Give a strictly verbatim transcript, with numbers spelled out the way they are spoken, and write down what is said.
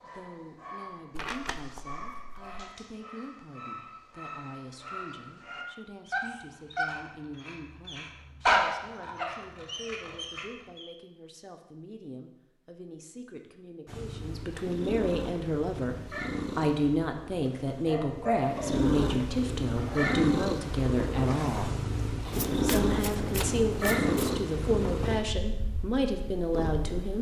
Though now I bethink myself, I have to beg your pardon, that I, a stranger, should ask you to sit down in your own part. She has not returned her favor with the Duke by making herself the medium of any secret communications between Mary and her lover. I do not think that Mabel Craggs and Major Tifto would do well together at all. Some half-concealed reference to the former passion might have been allowed to him,